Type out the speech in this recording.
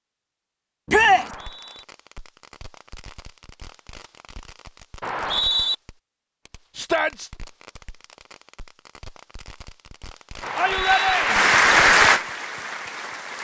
Stand. Are you ready?